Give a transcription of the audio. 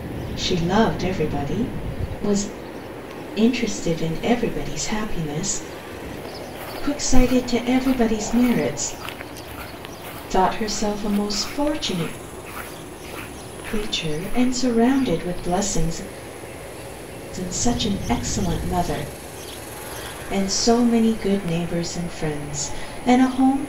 She loved everybody, was interested in everybody's happiness, quick-sighted to everybody's merits, thought herself a most fortunate creature and surrounded with blessings, and such an excellent mother, and so many good neighbors and friends, and a home